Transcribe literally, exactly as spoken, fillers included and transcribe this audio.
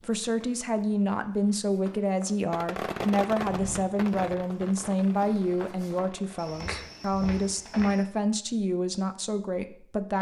For certes had ye not been so wicked as ye are, never had the seven brethren been slain by you and your two fellows. Palamedes, mine offense to you is not so great, but that